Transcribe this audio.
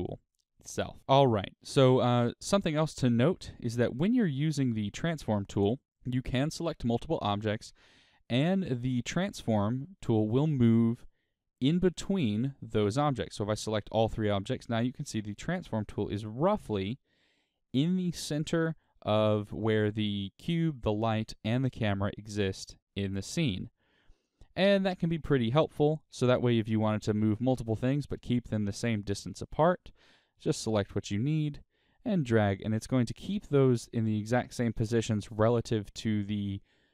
itself. All right, so something else to note is that when you're using the transform tool, you can select multiple objects, and the transform tool will move in between those objects. So if I select all 3 objects, now you can see the transform tool is roughly in the center of where the cube, the light, and the camera exist in the scene. And that can be pretty helpful, so that way if you wanted to move multiple things but keep them the same distance apart, just select what you need and drag, and it's going to keep those in the exact same positions relative to the